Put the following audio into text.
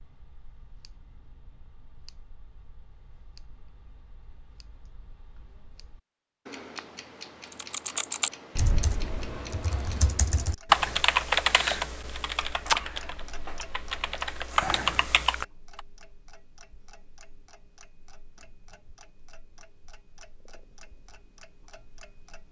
(no speech)